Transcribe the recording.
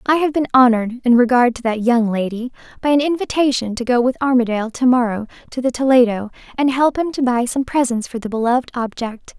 I have been honored in regard to that young lady by an invitation to go with Armadale tomorrow to the Toledo and help him to buy some presents for the beloved object.